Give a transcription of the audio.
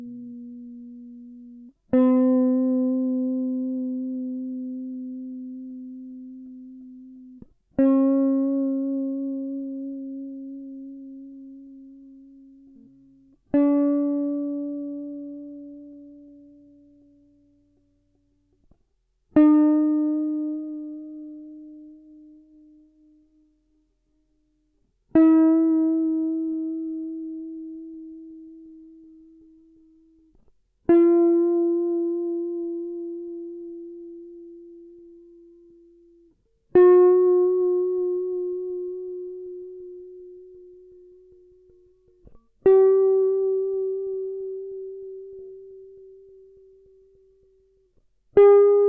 (no speech)